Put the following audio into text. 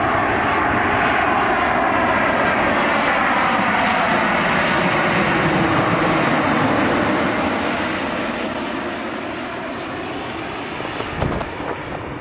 (no speech)